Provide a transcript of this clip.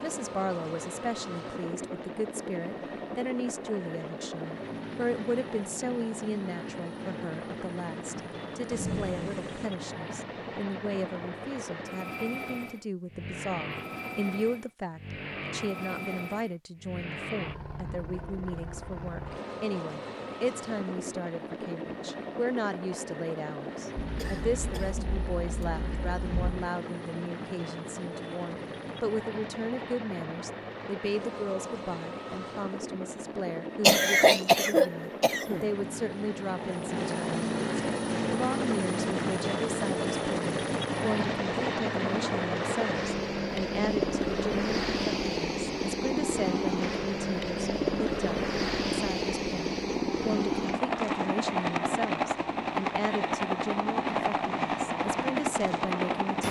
Mrs. Barlow was especially pleased with the good spirit that her niece Julia had shown, for it would have been so easy and natural for her at the last to display a little pettishness in the way of a refusal to have anything to do with the bazaar, in view of the fact that she had not been invited to join the four at their weekly meetings for work. Anyway, it's time we started for Cambridge. We're not used to late hours. At this, the rest of the boys laughed rather more loudly than the occasion seemed to warrant, but with a return of good manners, they bade the girls goodbye and promised Mrs. Blair, who had returned to the dinner, that they would certainly drop in sometime. The long years with which every side was played formed a complete definition of themselves and added to the general effectiveness. As Brenda said when making the tables looked up beside his pen, formed a complete definition of themselves and added to the general effectiveness. As Brenda said by making the